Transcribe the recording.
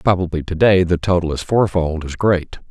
Probably today the total is fourfold is great.